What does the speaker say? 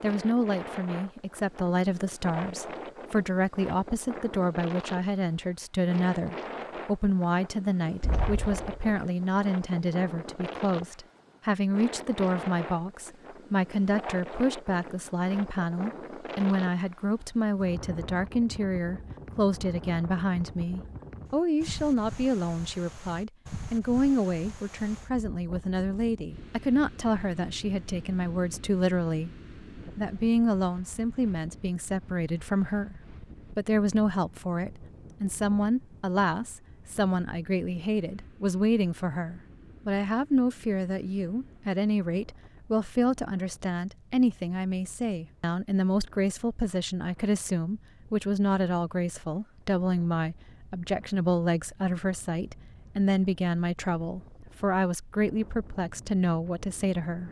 There was no light for me, except the light of the stars, for directly opposite the door by which I had entered stood another, open wide to the night, which was apparently not intended ever to be closed. Having reached the door of my box, my conductor pushed back the sliding panel, and when I had groped my way to the dark interior, closed it again behind me. "Oh, you shall not be alone," she replied, and going away, returned presently with another lady. I could not tell her that she had taken my words too literally, that being alone simply meant being separated from her. But there was no help for it, and someone, alas, someone I greatly hated, was waiting for her. But I have no fear that you, at any rate, will fail to understand anything I may say. Down in the most graceful position I could assume, which was not at all graceful, doubling my objectionable legs out of her sight, and then began my trouble, for I was greatly perplexed to know what to say to her.